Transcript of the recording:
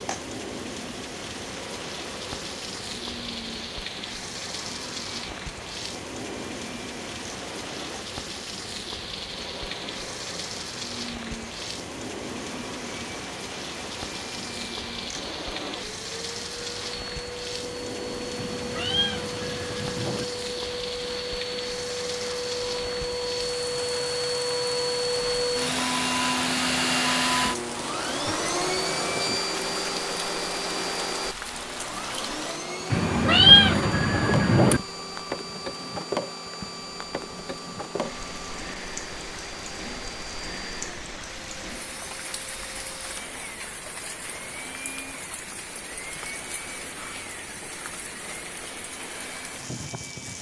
(no speech)